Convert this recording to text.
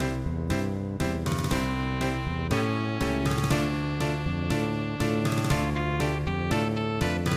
(no speech)